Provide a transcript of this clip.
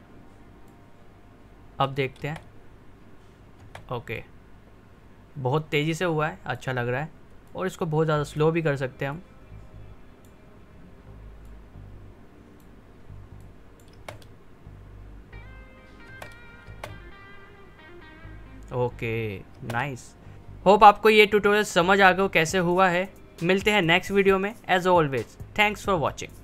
अब देखते हैं। ओके, बहुत तेज़ी से हुआ है, अच्छा लग रहा है। और इसको बहुत ज़्यादा स्लो भी कर सकते हैं हम। Okay, nice. होप आपको ये ट्यूटोरियल समझ आ गया कैसे हुआ है। मिलते हैं नेक्स्ट वीडियो में। As always, thanks for watching.